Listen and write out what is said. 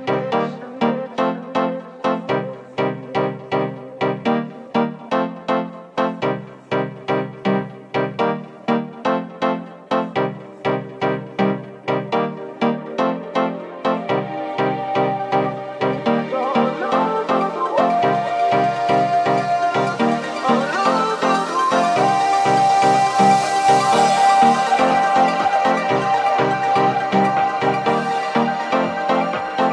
(no speech)